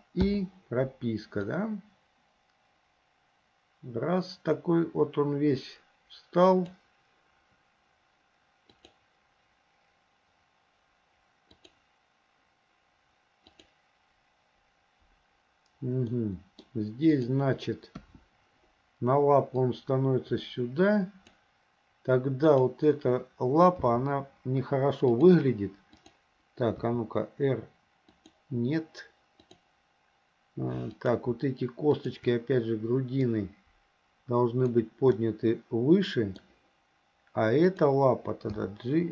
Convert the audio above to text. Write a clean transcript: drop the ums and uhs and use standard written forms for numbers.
И прописка, да? Раз такой вот он весь встал. Угу. Здесь, значит, на лапу он становится сюда. Тогда вот эта лапа, она нехорошо выглядит. Так, а ну-ка, R нет. Так, вот эти косточки, опять же, грудины должны быть подняты выше. А эта лапа тогда G